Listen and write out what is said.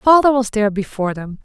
Father was there before them,